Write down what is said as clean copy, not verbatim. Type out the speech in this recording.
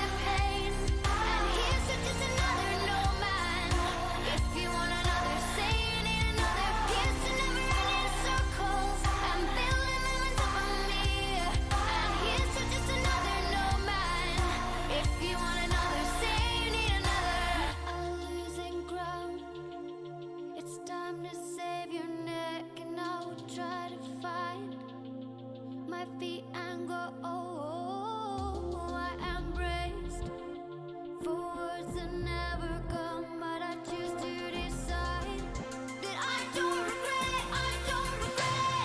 (no speech)